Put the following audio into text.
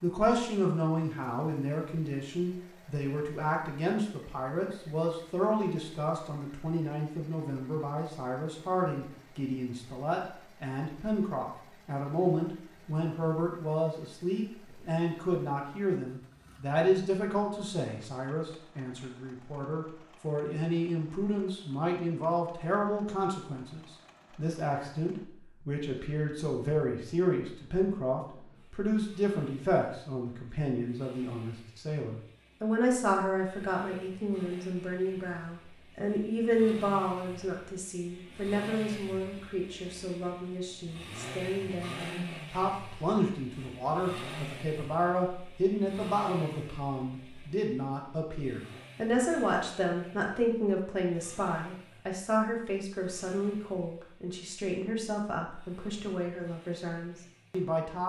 The question of knowing how, in their condition, they were to act against the pirates was thoroughly discussed on the 29th of November by Cyrus Harding, Gideon Spilett, and Pencroft, at a moment when Herbert was asleep and could not hear them. "That is difficult to say, Cyrus," answered the reporter, "for any imprudence might involve terrible consequences." This accident, which appeared so very serious to Pencroft, produced different effects on the companions of the honest sailor. "And when I saw her, I forgot my aching limbs and burning brow, and even the ball I was not to see, for never was one creature so lovely as she, standing there." Top plunged into the water, but the capybara, hidden at the bottom of the pond, did not appear. And as I watched them, not thinking of playing the spy, I saw her face grow suddenly cold, and she straightened herself up and pushed away her lover's arms. By Top